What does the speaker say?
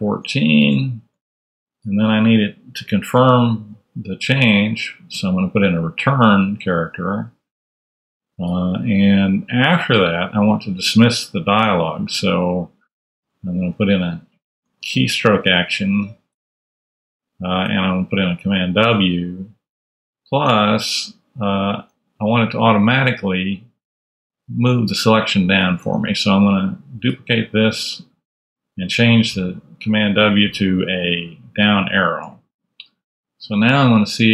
14. And then I need it to confirm the change, so I'm going to put in a return character. And after that, I want to dismiss the dialog, so I'm going to put in a keystroke action, and I'm going to put in a command W, plus I want it to automatically move the selection down for me. So I'm going to duplicate this and change the command W to a down arrow. So now I'm going to see